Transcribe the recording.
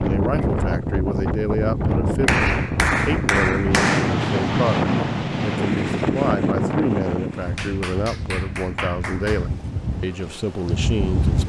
a rifle factory with a daily output of 50 8mm ammunition of the same product that can be supplied by 3 men in a factory with an output of 1,000 daily. Age of simple machines